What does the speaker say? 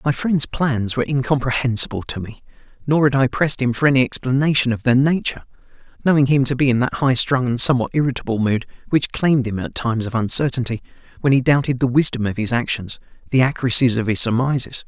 My friend's plans were incomprehensible to me, nor had I pressed him for any explanation of their nature, knowing him to be in that high-strung and somewhat irritable mood which claimed him at times of uncertainty, when he doubted the wisdom of his actions, the accuracies of his surmises,